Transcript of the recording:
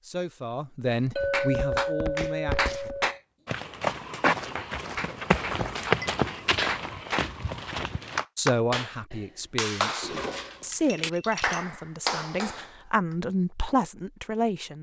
So far, then, we have all we may actually... So unhappy experience. Sincerely regret our misunderstandings and unpleasant relations.